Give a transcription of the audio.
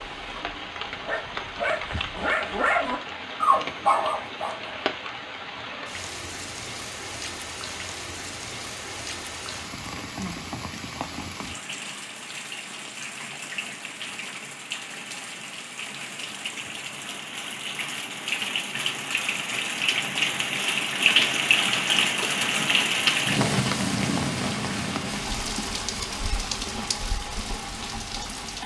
(no speech)